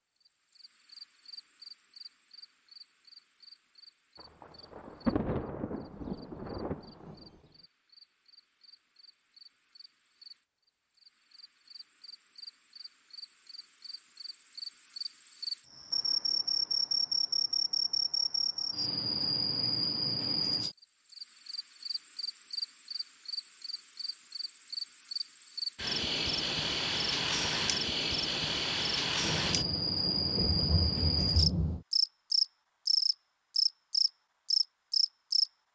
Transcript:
(no speech)